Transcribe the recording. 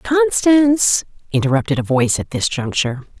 "Constance," interrupted a voice at this juncture.